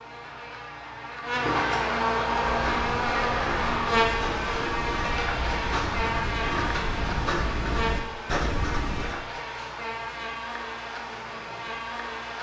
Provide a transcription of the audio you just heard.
(no speech)